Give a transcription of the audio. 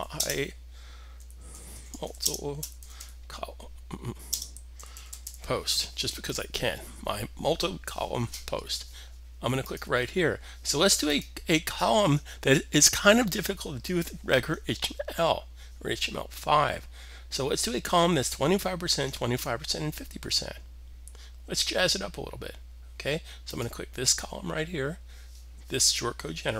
I multi-column post, just because I can. My multi-column post. I'm going to click right here. So let's do a column that is kind of difficult to do with regular HTML or HTML5. So let's do a column that's 25%, 25%, and 50%. Let's jazz it up a little bit. Okay, so I'm going to click this column right here, this shortcode generator.